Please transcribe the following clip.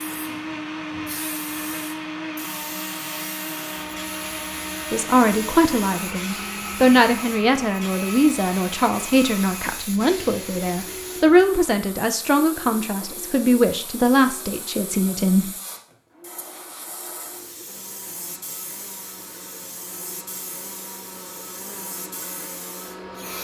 was already quite alive again. Though neither Henrietta nor Louisa nor Charles Hayter nor Captain Wentworth were there, the room presented as strong a contrast as could be wished to the last state she had seen it in.